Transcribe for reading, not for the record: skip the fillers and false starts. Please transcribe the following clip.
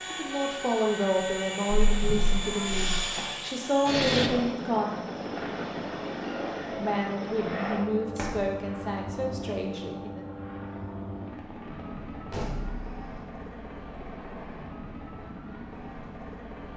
She could not fall in the opera or even listen to the music. She saw living men and women who moved, spoke, and sang so strangely in the